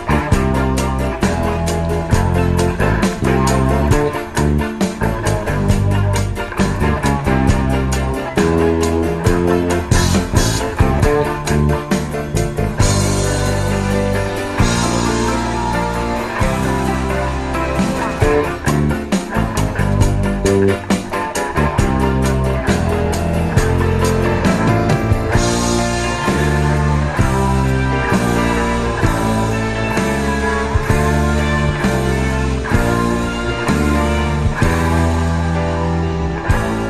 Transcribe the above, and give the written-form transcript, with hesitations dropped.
(no speech)